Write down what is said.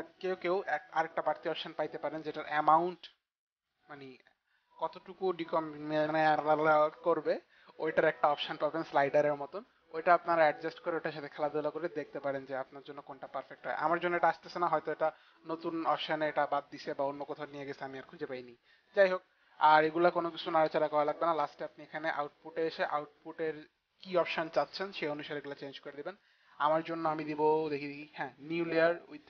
কেউ কেউ আরেকটা বাড়তি অপশন পাইতে পারেন যেটার অ্যামাউন্ট মানে কতটুকু করবে ওইটার একটা অপশন পাবেন স্লাইডারের মতন, ওইটা আপনারা অ্যাডজাস্ট করে ওটার সাথে খেলাধুলা করে দেখতে পারেন যে আপনার জন্য কোনটা পারফেক্ট হয়। আমার জন্য এটা আসতেছে না, হয়তো এটা নতুন অপশনে এটা বাদ দিছে বা অন্য কোথাও নিয়ে গেছে, আমি আর খুঁজে পাইনি। যাই হোক, আর এগুলা কোনো কিছু নাড়াচাড়া করা লাগবে না। লাস্টে আপনি এখানে আউটপুটে এসে আউটপুটের কি অপশন চাচ্ছেন সেই অনুসারে এগুলো চেঞ্জ করে দিবেন। আমার জন্য আমি দিব দেখি হ্যাঁ নিউ লেয়ার উইথ